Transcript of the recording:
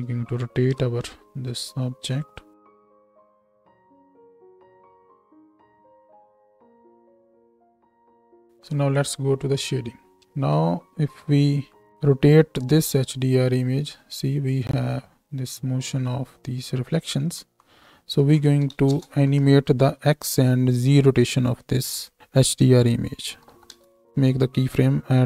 I'm going to rotate this object. So now let's go to the shading. Now if we rotate this HDR image, see we have this motion of these reflections. So we're going to animate the X and Z rotation of this HDR image. Make the keyframe at